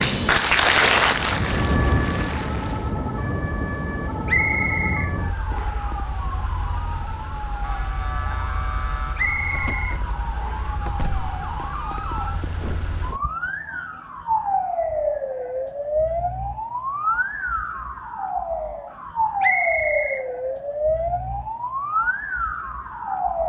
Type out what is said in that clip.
(no speech)